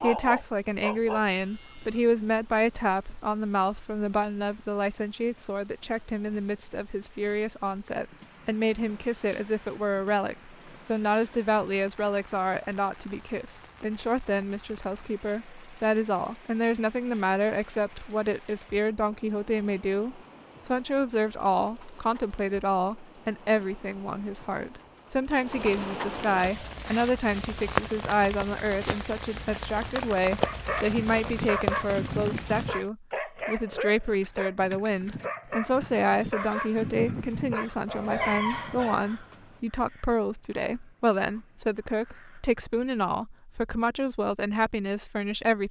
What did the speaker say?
He attacked like an angry lion, but he was met by a tap on the mouth from the button of the licentiate's sword that checked him in the midst of his furious onset, and made him kiss it as if it were a relic, though not as devoutly as relics are and ought to be kissed. In short then, mistress housekeeper, that is all, and there is nothing the matter except what it is feared Don Quixote may do?" Sancho observed all, contemplated all, and everything won his heart. Sometimes he gazes at the sky, and other times he fixes his eyes on the earth in such an abstracted way that he might be taken for a clothed statue, with its draperies stirred by the wind. "And so say I," said Don Quixote. "Continue, Sancho my friend, go on; you talk pearls to day." "Well then," said the cook, "take spoon and all, for Camacho's wealth and happiness furnish everything.